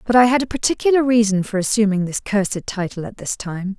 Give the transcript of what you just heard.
But I had a particular reason for assuming this cursed title at this time.